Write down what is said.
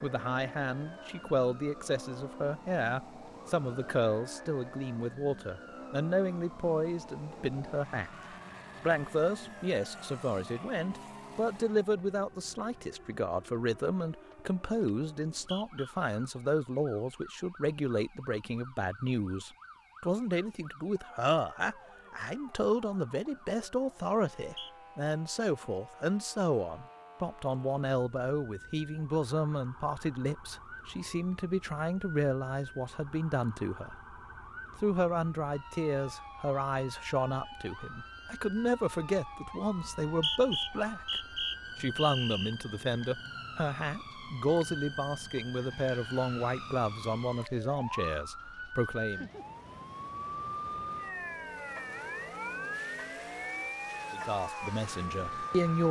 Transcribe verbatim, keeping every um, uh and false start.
With a high hand, she quelled the excesses of her hair, some of the curls still agleam with water, and knowingly poised and pinned her hat. Blank verse, yes, so far as it went, but delivered without the slightest regard for rhythm and composed in stark defiance of those laws which should regulate the breaking of bad news. It wasn't anything to do with her, I'm told on the very best authority, and so forth and so on. Propped on one elbow, with heaving bosom and parted lips, she seemed to be trying to realise what had been done to her. Through her undried tears, her eyes shone up to him. I could never forget that once they were both black. She flung them into the fender, her hat, gauzily basking with a pair of long white gloves on one of his armchairs, proclaimed. Gasped the messenger. Being your